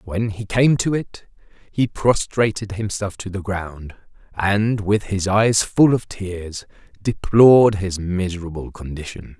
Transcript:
When he came to it, he prostrated himself to the ground, and, with his eyes full of tears, deplored his miserable condition.